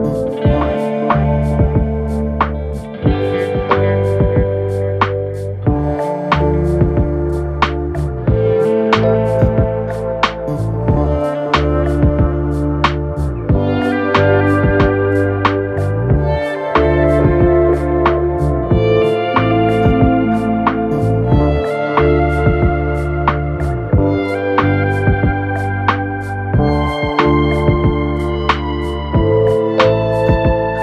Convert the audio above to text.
(no speech)